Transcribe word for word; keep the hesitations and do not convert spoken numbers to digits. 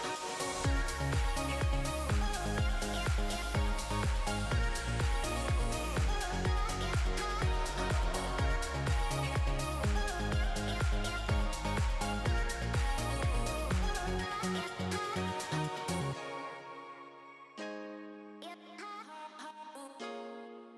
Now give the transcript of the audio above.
(no speech)